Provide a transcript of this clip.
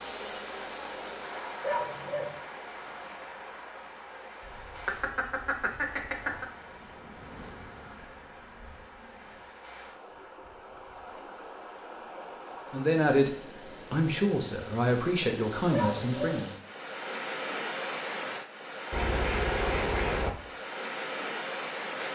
And then added, "I'm sure, sir, I appreciate your kindness in bringing."